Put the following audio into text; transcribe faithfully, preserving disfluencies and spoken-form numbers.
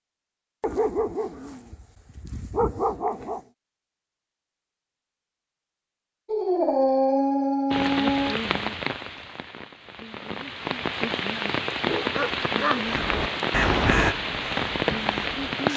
(no speech)